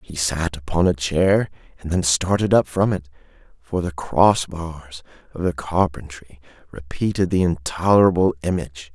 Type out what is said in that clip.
He sat upon a chair, and then started up from it, for the crossbars of the carpentry repeated the intolerable image